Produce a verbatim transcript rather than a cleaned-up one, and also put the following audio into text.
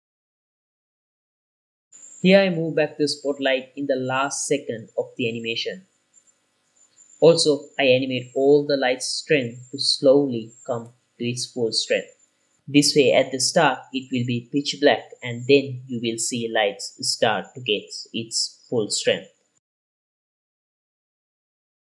Here I move back the spotlight in the last second of the animation. Also, I animate all the light's strength to slowly come to its full strength. This way at the start it will be pitch black and then you will see lights start to get its full strength.